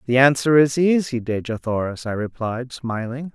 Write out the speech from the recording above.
The answer is easy, Dejathoras, I replied, smiling.